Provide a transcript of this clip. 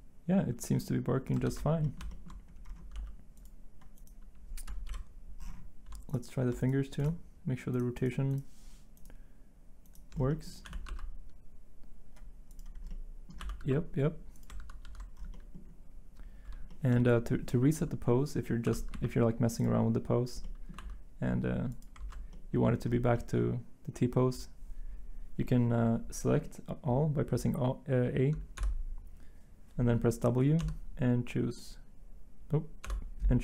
yeah, it seems to be working just fine. Let's try the fingers too. Make sure the rotation works. Yep. And to reset the pose, if you're like messing around with the pose and you want it to be back to the T pose, you can select all by pressing A, and then press W and choose